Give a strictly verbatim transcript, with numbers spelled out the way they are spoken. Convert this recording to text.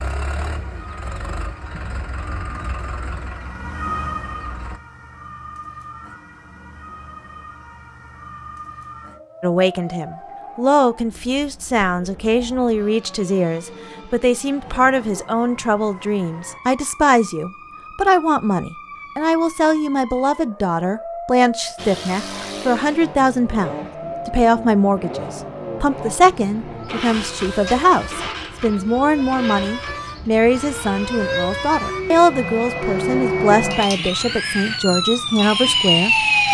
It awakened him. Low, confused sounds occasionally reached his ears, but they seemed part of his own troubled dreams. I despise you, but I want money, and I will sell you my beloved daughter, Blanche Stiffneck, for a hundred thousand pounds to pay off my mortgages. Pump the Second becomes chief of the house, spends more and more money, marries his son to an earl's daughter. The sale of the girl's person is blessed by a bishop at Saint George's, Hanover Square,